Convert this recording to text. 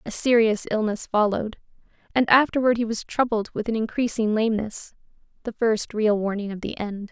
A serious illness followed, and afterward he was troubled with an increasing lameness, the first real warning of the end.